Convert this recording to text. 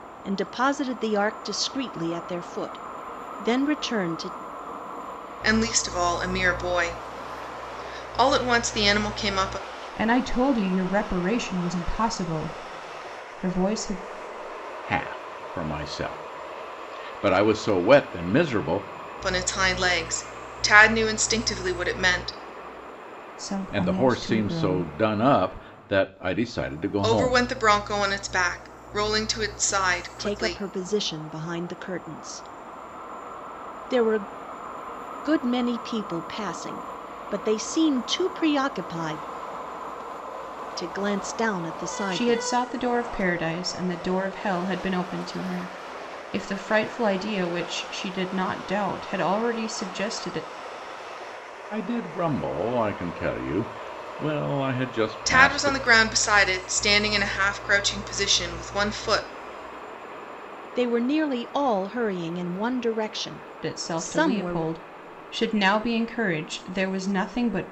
and deposited the ark discreetly at their foot, then returned to... And least of all, a mere boy. All at once the animal came up... And I told you your reparation was impossible. Her voice had... Half for myself. But I was so wet and miserable... On its hind legs. Tad knew instinctively what it meant. And the horse seemed so done up that I decided to go home. Over went the bronco on its back, rolling to its side quickly. Take up her position behind the curtains. There were a good many people passing, but they seemed too preoccupied to glance down at the sidewalk. She had sought the door of paradise, and the door of hell had been opened to her. If the frightful idea which she did not doubt had already suggested it... I did rumble, I can tell you. Well, I had just... Tad was on the ground beside it, standing in a half-crouching position with one foot. They were nearly all hurrying in one direction. Itself to Leopold should now be encouraged. There was nothing but